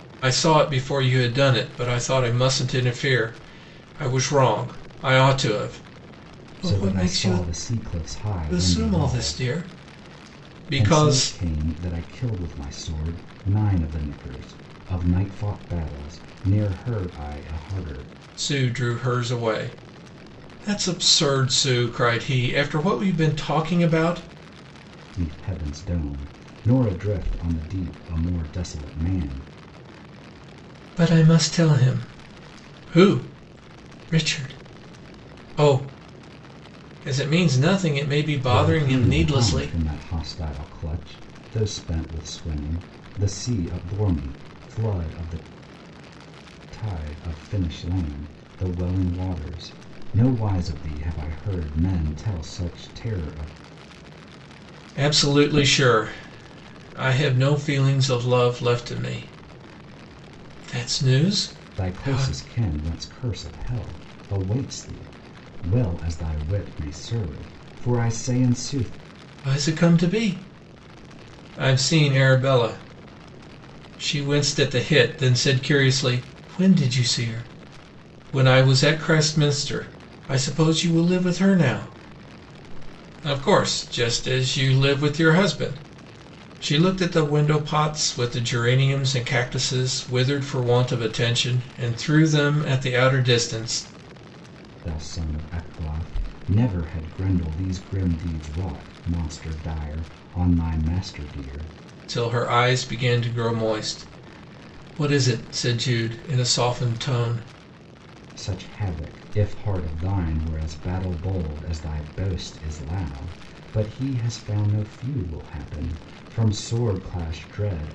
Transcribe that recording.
I saw it before you had done it, but I thought I mustn't interfere. I was wrong. I ought to have. So what makes you assume all this, dear? Because it came that I killed with my sword 9 of the Nickers, of night-fought battles. Near her I a harder. Sue drew hers away. That's absurd, Sue, cried he, after what we've been talking about. Neath heaven's dome, nor adrift on the deep a more desolate man. But I must tell him. Who? Richard. Oh. As it means nothing, it may be bothering him needlessly. In that hostile clutch, though spent with swimming, the sea upbore me, flood of the tide of finished land, the welling waters. No wise of thee have I heard men tell such terror of. Absolutely sure. I have no feelings of love left in me. That's news? Thy closest kin, whence curse of hell, awaits thee, well as thy wit may serve. For I say in sooth. How has it come to be? I've seen Arabella. She winced at the hit, then said curiously, When did you see her? When I was at Christminster. I suppose you will live with her now. Of course, just as you live with your husband. She looked at the window pots with the geraniums and cactuses, withered for want of attention, and threw them at the outer distance. Thou son of Ecglaf, never had Grendel these grim deeds wrought, monster dire, on thy master dear. Till her eyes began to grow moist. What is it? Said Jude, in a softened tone. Such havoc, if heart of thine were as battle bold as thy boast is loud, but he has found no feud will happen, from sword clash dread